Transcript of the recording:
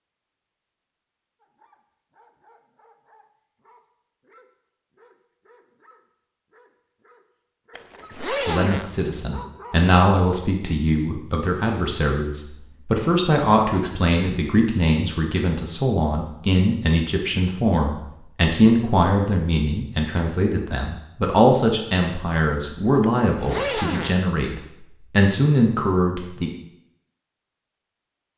Learned citizen. And now I will speak to you of their adversaries. But first I ought to explain that the Greek names were given to Solon in an Egyptian form, and he inquired their meaning and translated them. But all such empires were liable to degenerate, and soon incurred the